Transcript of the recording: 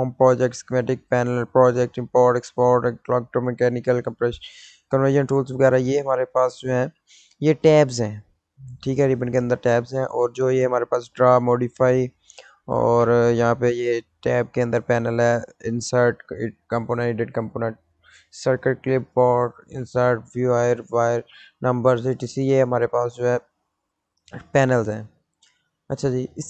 project, schematic panel project, import export, electromechanical compression conversion tools वगैरह, ये हमारे पास जो है ये टैब्स हैं, ठीक है। रिबन के अंदर टैब्स हैं और जो ये हमारे पास ड्रा, मॉडिफाई और यहाँ पे ये टैब के अंदर पैनल है, insert component, edit component, circuit clip board, insert view wire numbers etc, ये हमारे पास जो है पैनल्स हैं। अच्छा जी,